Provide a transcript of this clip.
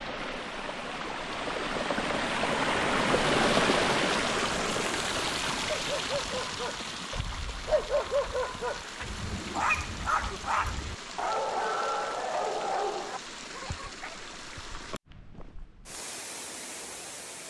(no speech)